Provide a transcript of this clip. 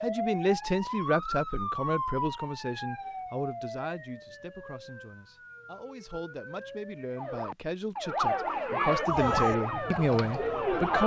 Had you been less tensely wrapped up in Comrade Preble's conversation, I would have desired you to step across and join us. I always hold that much may be learned by a casual chit-chat across the dinner table. Keep me away, but